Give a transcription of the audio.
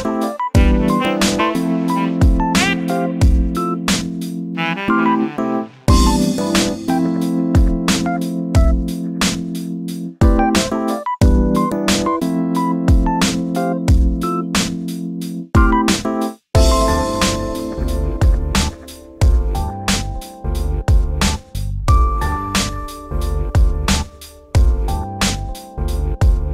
(no speech)